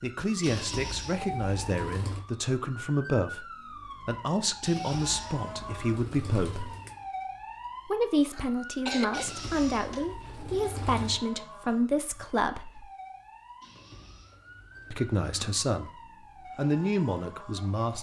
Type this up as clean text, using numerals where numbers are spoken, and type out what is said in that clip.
The ecclesiastics recognised therein the token from above, and asked him on the spot if he would be Pope. One of these penalties must, undoubtedly, be his banishment from this club. Recognised her son, and the new monarch was masked